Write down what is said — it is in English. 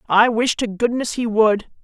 I wish to goodness he would.